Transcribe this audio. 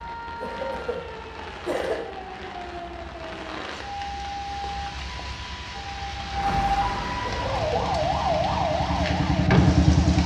(no speech)